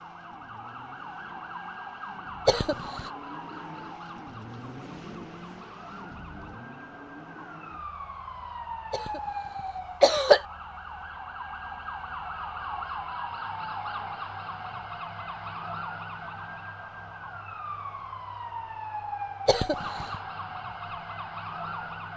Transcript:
(no speech)